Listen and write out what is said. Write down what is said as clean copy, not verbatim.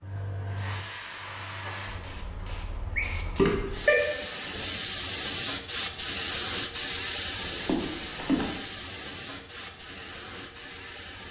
(no speech)